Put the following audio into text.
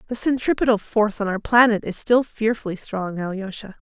The centripetal force on our planet is still fearfully strong, Alyosha.